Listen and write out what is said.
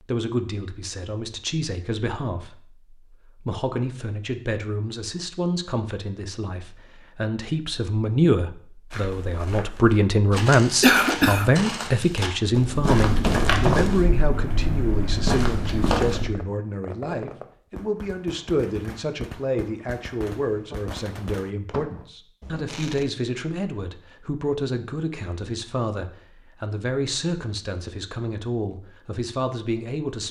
There was a good deal to be said on Mr. Cheesacre's behalf. Mahogany-furnitured bedrooms assist one's comfort in this life, and heaps of manure, though they are not brilliant in romance, are very efficacious in farming. Remembering how continually Cecilia used gesture in ordinary life, it will be understood that in such a play the actual words are of secondary importance. Had a few days' visit from Edward, who brought us a good account of his father, and the very circumstance of his coming at all, of his father's being able to